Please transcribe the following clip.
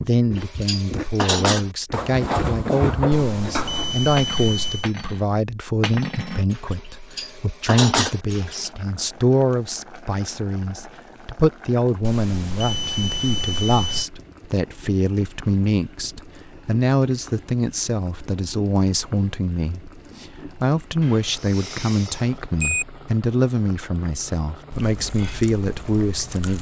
Then became the poor rogues to gape like old mules, and I caused to be provided for them a banquet, with drink of the best, and store of spiceries, to put the old woman in rut and heat of lust. That fear left me next, and now it is the thing itself that is always haunting me. I often wish they would come and take me, and deliver me from myself. It makes me feel it worse than ever.